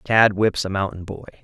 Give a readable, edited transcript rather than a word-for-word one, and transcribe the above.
Tad whips a mountain boy.